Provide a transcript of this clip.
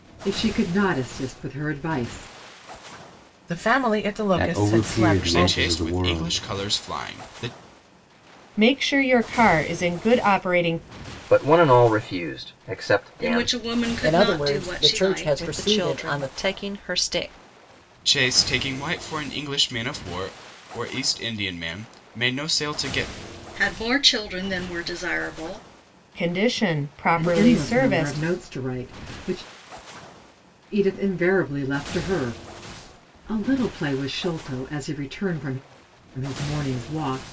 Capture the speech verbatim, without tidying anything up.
if she could not assist with her advice. The family at the Locust had slept. They chased with English colors flying. The Make sure your car is in good operating. But one and all refused, except Dan. In which a woman could not do what she liked with the children. On taking her stick. Chase, taking White for an English man of war, or East Indian man, made no sail to get. Had more children than were desirable. Condition, properly serviced. Had notes to write, which Edith invariably left to her. A little play with Sholto as he returned from his morning's walk.